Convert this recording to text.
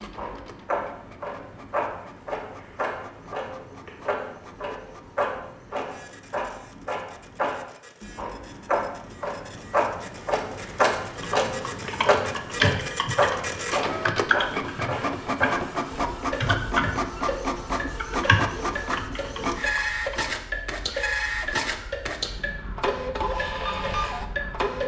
(no speech)